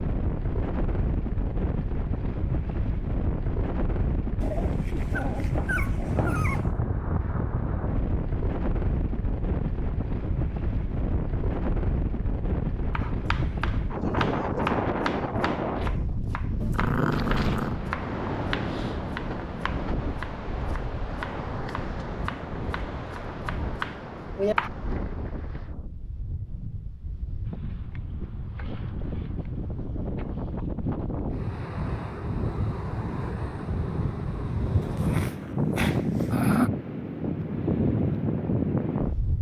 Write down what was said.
(no speech)